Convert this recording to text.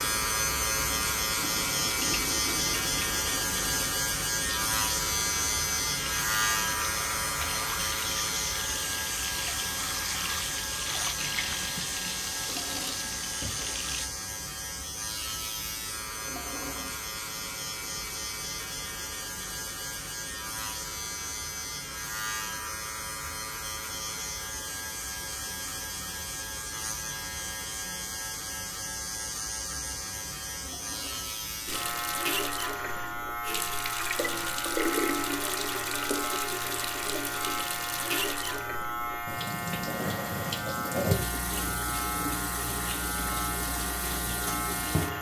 (no speech)